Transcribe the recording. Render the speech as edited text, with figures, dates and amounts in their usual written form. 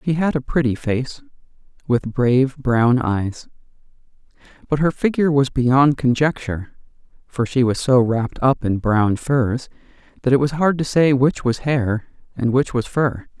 He had a pretty face, with brave brown eyes. But her figure was beyond conjecture, for she was so wrapped up in brown furs that it was hard to say which was hair and which was fur.